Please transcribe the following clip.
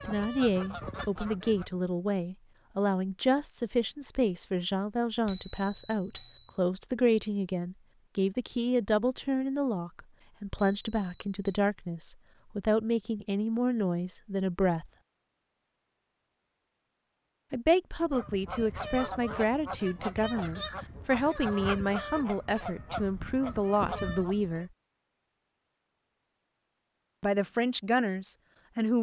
Thénardier opened the gate a little way, allowing just sufficient space for Jean Valjean to pass out, closed the grating again, gave the key a double turn in the lock, and plunged back into the darkness without making any more noise than a breath. I beg publicly to express my gratitude to Government for helping me in my humble effort to improve the lot of the weaver. By the French gunners, and who